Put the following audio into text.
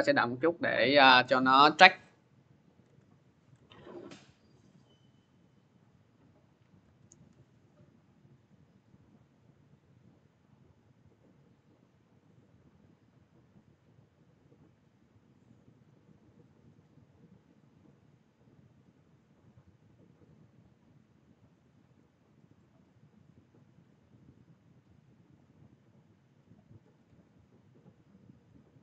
sẽ đợi một chút để cho nó track.